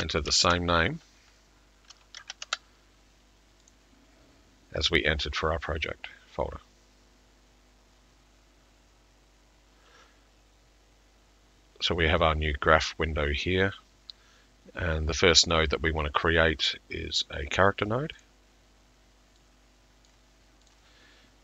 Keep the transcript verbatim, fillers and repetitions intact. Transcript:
enter the same name as we entered for our project folder. So we have our new graph window here, and the first node that we want to create is a character node.